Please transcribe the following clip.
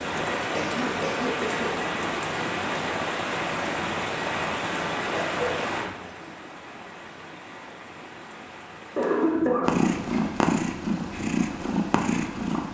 (no speech)